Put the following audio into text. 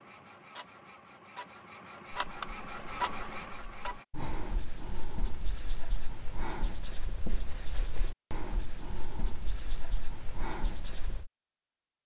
(no speech)